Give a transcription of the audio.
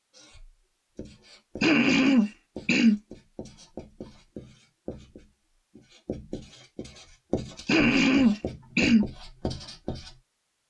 (no speech)